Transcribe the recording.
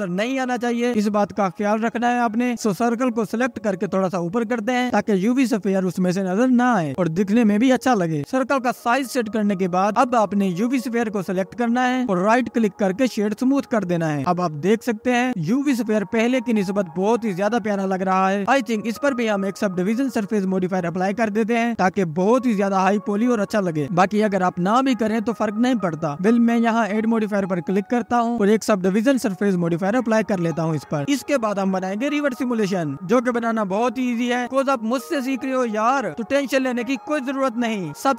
नहीं आना चाहिए, इस बात का ख्याल रखना है आपने। सो सर्कल को सिलेक्ट करके थोड़ा सा ऊपर करते हैं ताकि यूवी स्फीयर उसमें से नजर ना आए और दिखने में भी अच्छा लगे। सर्कल का साइज सेट करने के बाद अब आपने यूवी स्फीयर को सिलेक्ट करना है और राइट क्लिक करके शेड स्मूथ कर देना है। अब आप देख सकते हैं यूवी स्फीयर पहले की निस्बत बहुत ही ज्यादा प्यारा लग रहा है। आई थिंक इस पर भी हम एक sub division surface modifier apply कर देते हैं ताकि बहुत ही ज्यादा हाई पॉली और अच्छा लगे। बाकी अगर आप ना भी करें तो फर्क नहीं पड़ता। वेल मैं यहाँ एड मॉडिफायर पर क्लिक करता हूँ और एक sub division surface modifier apply कर लेता हूँ इस पर। इसके बाद हम बनाएंगे रिवर सिमुलेशन, जो कि बनाना बहुत ही इजी है। आप मुझसे सीख रहे हो यार तो टेंशन लेने की कोई जरूरत नहीं। सबसे